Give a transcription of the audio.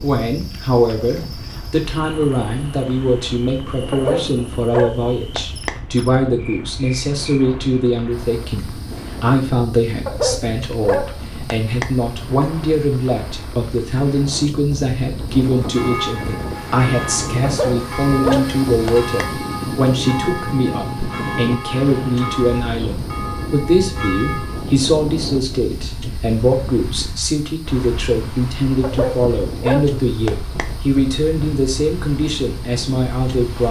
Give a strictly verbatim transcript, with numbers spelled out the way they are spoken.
When, however, the time arrived that we were to make preparation for our voyage, to buy the goods necessary to the undertaking, I found they had spent all, and had not one dirham left of the thousand sequins I had given to each of them. I had scarcely fallen into the water when she took me up and carried me to an island. With this view, he saw this estate and bought goods suited to the trade intended to follow end of the year. He returned in the same condition as my other brother.